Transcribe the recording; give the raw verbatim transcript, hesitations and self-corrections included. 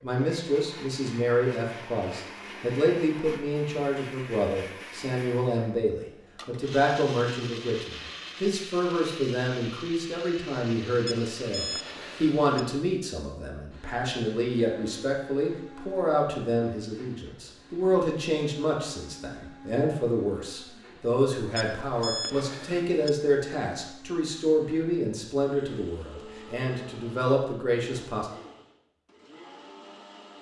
My mistress, Missus Mary F. Price, had lately put me in charge of her brother, Samuel M. Bailey, a tobacco merchant of Richmond. His fervors for them increased every time he heard them assailed. He wanted to meet some of them, and passionately yet respectfully pour out to them his allegiance. The world had changed much since then, and for the worse. Those who had power must take it as their task to restore beauty and splendor to the world, and to develop the gracious possibility